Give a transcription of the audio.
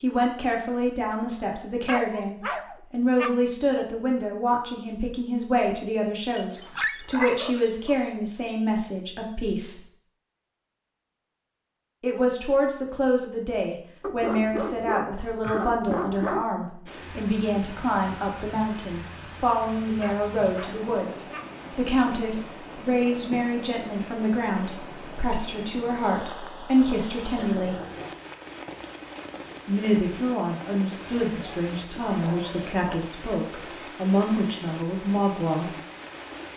He went carefully down the steps of the caravan, and Rosalie stood at the window watching him picking his way to the other shows, to which he was carrying the same message of peace. It was towards the close of the day when Mary set out with her little bundle under her arm, and began to climb up the mountain, following the narrow road to the woods. The Countess raised Mary gently from the ground, pressed her to her heart, and kissed her tenderly. Many of the Hurons understood the strange tongue in which the captive spoke, among which number was Magua.